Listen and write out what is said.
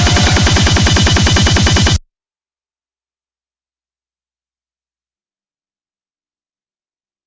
(no speech)